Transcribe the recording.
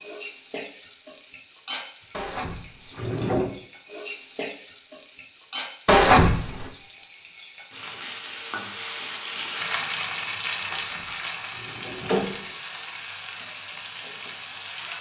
(no speech)